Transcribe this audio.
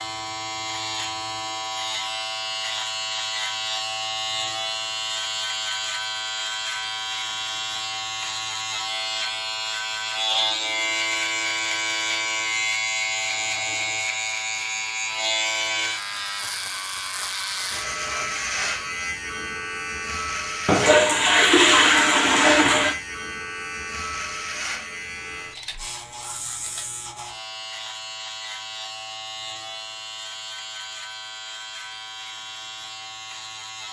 (no speech)